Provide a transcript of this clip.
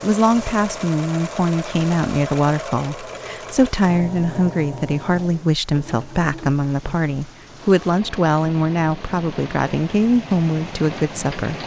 It was long past noon when Corny came out near the waterfall, so tired and hungry that he hardly wished himself back among the party, who had lunched well and were now probably driving gaily homeward to a good supper.